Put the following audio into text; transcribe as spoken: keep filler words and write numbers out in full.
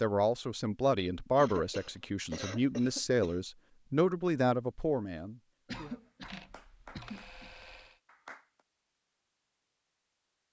There were also some bloody and barbarous executions of mutinous sailors, notably that of a poor man.